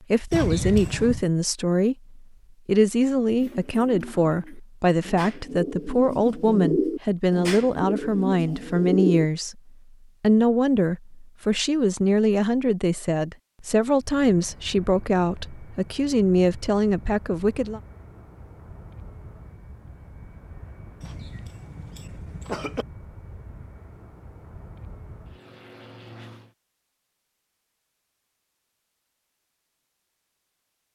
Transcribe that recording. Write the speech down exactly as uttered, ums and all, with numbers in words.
If there was any truth in the story, it is easily accounted for by the fact that the poor old woman had been a little out of her mind for many years. And no wonder, for she was nearly a hundred, they said. Several times she broke out, accusing me of telling a pack of wicked lies.